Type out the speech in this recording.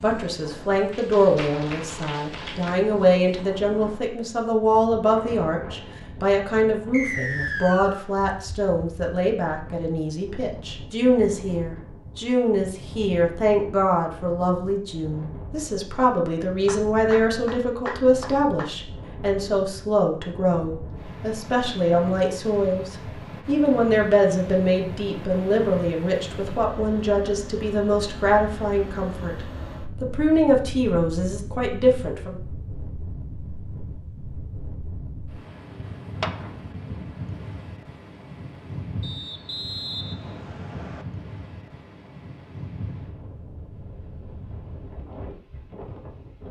Buttresses flank the doorway on this side, dying away into the general thickness of the wall above the arch by a kind of roofing of broad, flat stones that lay back at an easy pitch. June is here. June is here. Thank God for lovely June. This is probably the reason why they are so difficult to establish and so slow to grow, especially on light soils. Even when their beds have been made deep and liberally enriched with what one judges to be the most gratifying comfort. The pruning of tea roses is quite different from